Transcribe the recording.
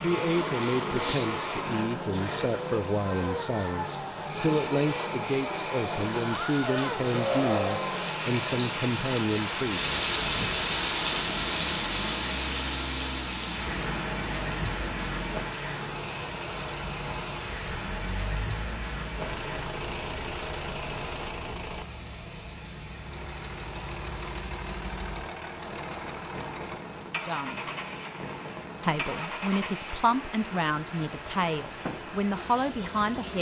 Adrian made pretense to eat and sat for a while in silence, till at length the gates opened, and through them came Demas and some companion priests. Table when it is plump and round near the tail, when the hollow behind the head